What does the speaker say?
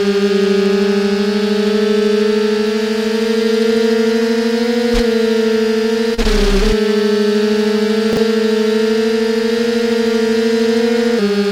(no speech)